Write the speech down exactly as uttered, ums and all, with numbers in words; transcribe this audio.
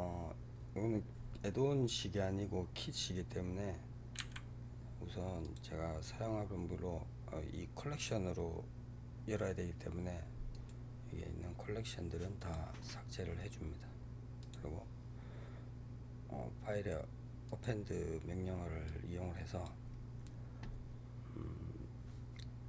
어, 이거는 애드온식이 아니고 킷이기 때문에 우선 제가 사용할 분으로 어, 이 컬렉션으로 열어야 되기 때문에 여기에 있는 컬렉션들은 다 삭제를 해줍니다. 그리고 어, 파일에 어펜드 명령어를 이용을 해서 음,